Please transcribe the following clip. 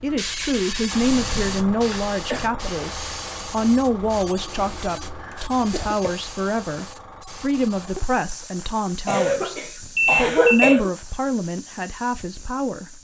It is true his name appeared in no large capitals. On no wall was chalked up "Tom Towers forever," "Freedom of the Press and Tom Towers." But what member of Parliament had half his power?